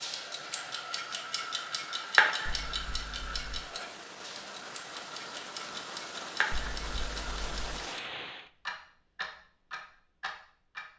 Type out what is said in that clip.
(no speech)